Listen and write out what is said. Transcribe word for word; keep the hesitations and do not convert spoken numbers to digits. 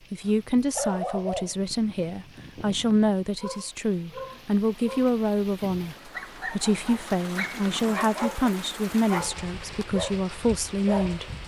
If you can decipher what is written here, I shall know that it is true, and will give you a robe of honour. But if you fail, I shall have you punished with many strokes, because you are falsely named.